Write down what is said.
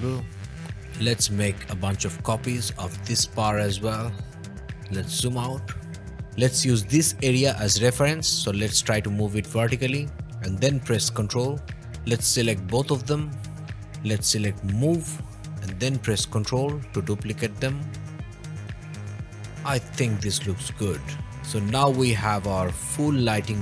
Let's make a bunch of copies of this bar as well. Let's zoom out. Let's use this area as reference. So let's try to move it vertically and then press Ctrl. Let's select both of them. Let's select move and then press Ctrl to duplicate them. I think this looks good. So now we have our full lighting